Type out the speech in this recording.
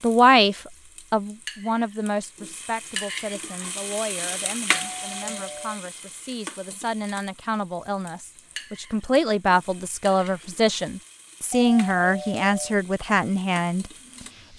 the wife of one of the most respectable citizens, a lawyer of eminence and a member of Congress, was seized with a sudden and unaccountable illness, which completely baffled the skill of her physician. Seeing her, he answered with hat in hand,